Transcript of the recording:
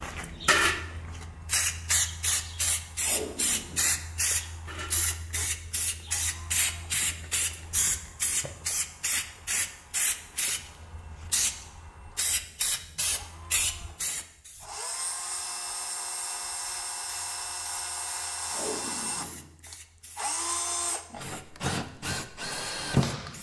(no speech)